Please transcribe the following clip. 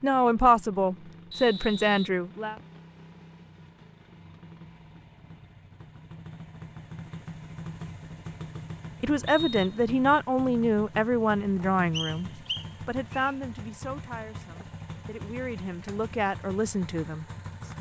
No, impossible, said Prince Andrew, laughing. It was evident that he not only knew everyone in the drawing-room, but had found them to be so tiresome that it wearied him to look at or listen to them.